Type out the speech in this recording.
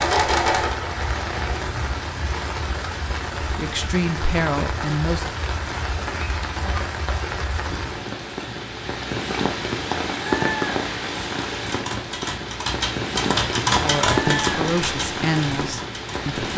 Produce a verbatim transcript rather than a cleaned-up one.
extreme peril and most power of these ferocious animals.